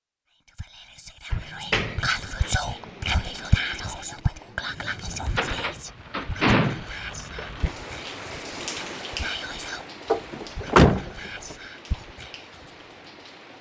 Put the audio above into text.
(no speech)